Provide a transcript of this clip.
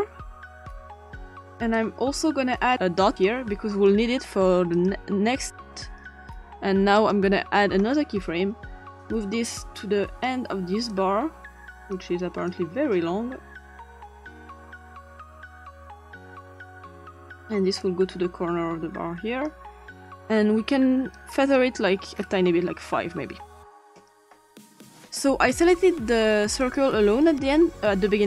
And I'm also gonna add a dot here because we'll need it for the next. And now I'm gonna add another keyframe. Move this to the end of this bar, which is apparently very long. And this will go to the corner of the bar here. And we can feather it like a tiny bit, like 5 maybe. So I selected the circle alone at the beginning